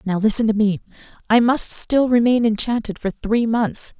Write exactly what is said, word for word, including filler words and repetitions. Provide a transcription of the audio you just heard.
Now listen to me. I must still remain enchanted for three months.